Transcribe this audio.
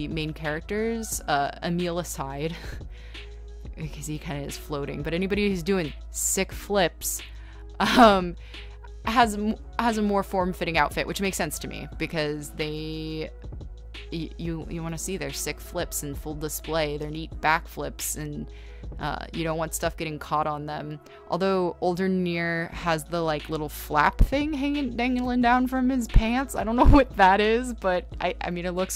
main characters, Emil aside, because he kind of is floating, but anybody who's doing sick flips, has a more form-fitting outfit, which makes sense to me, because you want to see their sick flips in full display, their neat backflips, and you don't want stuff getting caught on them. Although Uldir has the like little flap thing dangling down from his pants. I don't know what that is, but I mean, it looks